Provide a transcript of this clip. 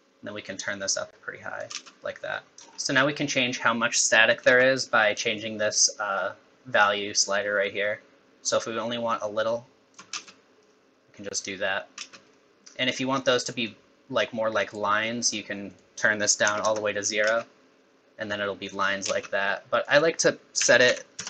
And then we can turn this up pretty high, like that. So now we can change how much static there is by changing this value slider right here. So if we only want a little, we can just do that. And if you want those to be more like lines, you can turn this down all the way to 0, and then it'll be lines like that. But I like to set it